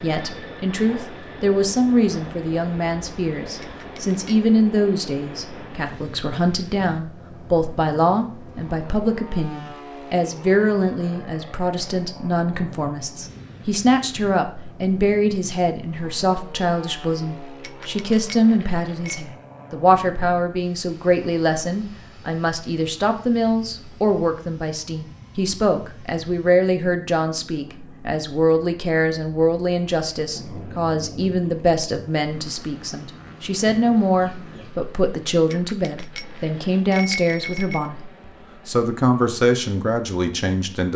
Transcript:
Yet, in truth, there was some reason for the young man's fears, since even in those days Catholics were hunted down, both by law and by public opinion, as virulently as Protestant nonconformists. He snatched her up and buried his head in her soft childish bosom. She kissed him and patted his hair. "The water power being so greatly lessened, I must either stop the mills or work them by steam." He spoke as we rarely heard John speak, as worldly cares and worldly injustice cause even the best of men to speak sometimes. She said no more, but put the children to bed, then came downstairs with her bonnet. So the conversation gradually changed into